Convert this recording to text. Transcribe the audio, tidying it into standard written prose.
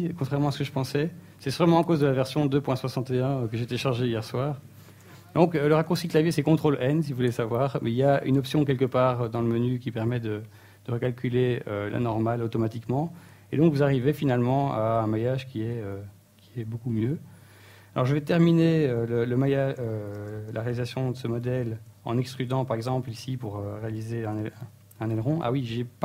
contrairement à ce que je pensais. C'est sûrement à cause de la version 2.61 que j'ai téléchargée hier soir. Donc, le raccourci clavier, c'est CTRL-N, si vous voulez savoir. Mais il y a une option quelque part dans le menu qui permet de recalculer la normale automatiquement. Et donc, vous arrivez finalement à un maillage qui est beaucoup mieux. Alors, je vais terminer la réalisation de ce modèle en extrudant, par exemple, ici, pour réaliser un aileron. Ah oui, j'ai